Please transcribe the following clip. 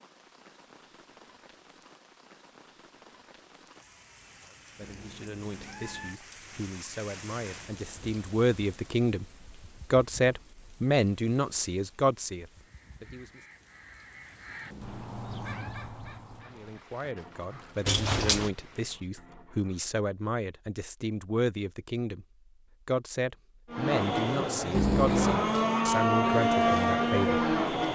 Better he should anoint this youth, whom he so admired and esteemed worthy of the kingdom. God said, "Men do not see as God seeth." But he was Samuel inquired of God whether he should anoint this youth, whom he so admired and esteemed worthy of the kingdom. God said, "Men do not see as God seeth." Samuel granted him that favor.